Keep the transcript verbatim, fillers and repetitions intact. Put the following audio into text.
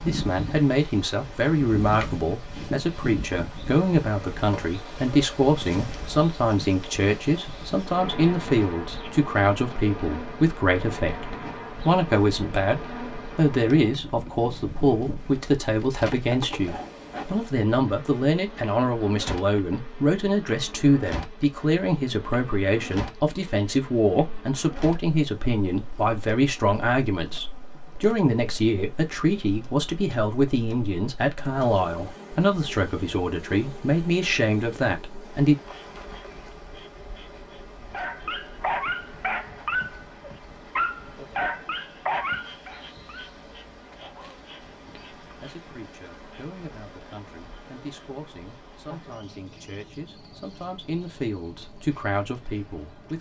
This man had made himself very remarkable as a preacher, going about the country and discoursing, sometimes in churches, sometimes in the fields, to crowds of people, with great effect. Monaco isn't bad, though there is, of course, the pull which the tables have against you. One of their number, the learned and honourable Mister Logan, wrote an address to them, declaring his approbation of defensive war and supporting his opinion by very strong arguments. During the next year a treaty was to be held with the Indians at Carlisle. Another stroke of his auditory made me ashamed of that, and it as a preacher, going about the country and discoursing, sometimes in churches, sometimes in the fields, to crowds of people, with